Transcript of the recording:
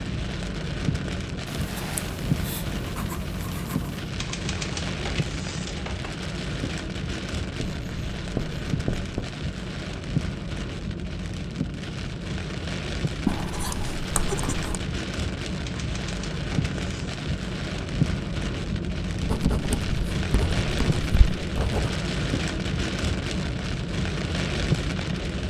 (no speech)